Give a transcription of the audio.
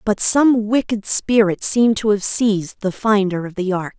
but some wicked spirit seemed to have seized the finder of the ark.